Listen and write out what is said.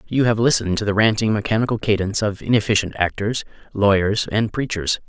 You have listened to the ranting mechanical cadence of inefficient actors, lawyers, and preachers.